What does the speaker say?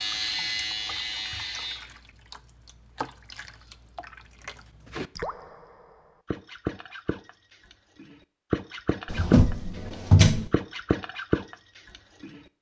(no speech)